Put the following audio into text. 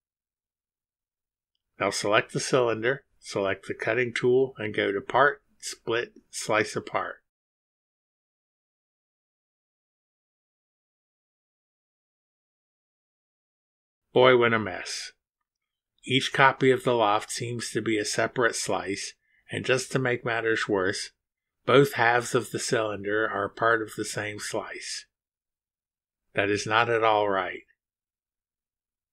Now select the cylinder, select the cutting tool, and go to Part, Split, Slice Apart. Boy, what a mess. Each copy of the Loft seems to be a separate slice, and just to make matters worse, both halves of the cylinder are part of the same slice. That is not at all right.